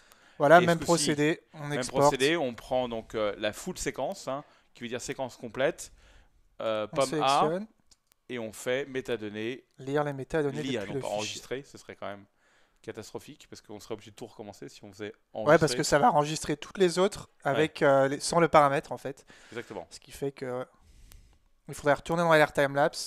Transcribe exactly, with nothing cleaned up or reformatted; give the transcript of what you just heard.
Voilà, et même procédé, on même exporte. procédé, on prend donc euh, la full séquence, hein, qui veut dire séquence complète, euh, pomme A, et on fait métadonnées. Lire les métadonnées lire, depuis non, le pas fichier. Enregistrer, ce serait quand même catastrophique, parce qu'on serait obligé de tout recommencer si on faisait enregistrer. Ouais, parce que ça va enregistrer toutes les autres avec, ouais. euh, les, sans le paramètre, en fait. Exactement. Ce qui fait que... Il faudrait retourner dans l'Air Timelapse